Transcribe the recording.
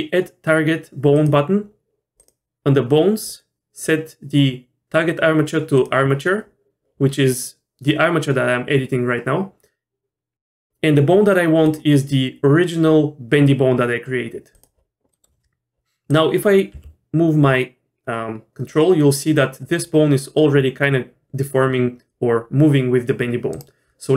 add target bone button. On the bones, set the target armature to armature, which is the armature that I'm editing right now. And the bone that I want is the original bendy bone that I created. Now, if I move my control, you'll see that this bone is already kind of deforming or moving with the bendy bone. So